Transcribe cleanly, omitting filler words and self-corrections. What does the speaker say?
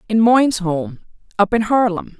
in Moynes Home, up in Harlem.